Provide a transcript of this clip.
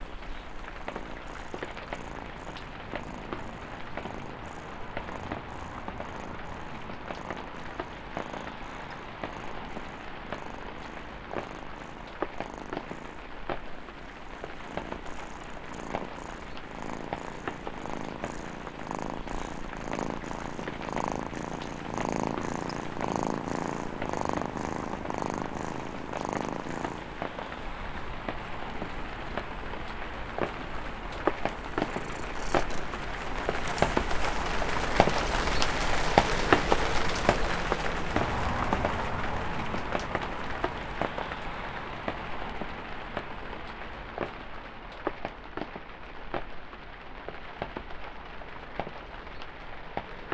(no speech)